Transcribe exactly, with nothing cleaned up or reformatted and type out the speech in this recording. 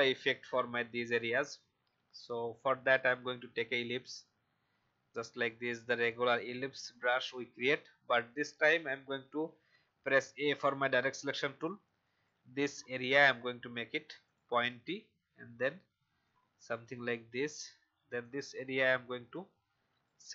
effect for my these areas. So for that I'm going to take a ellipse, just like this, the regular ellipse brush we create, but this time I'm going to press A for my direct selection tool. This area I'm going to make it pointy and then something like this. Then this area I'm going to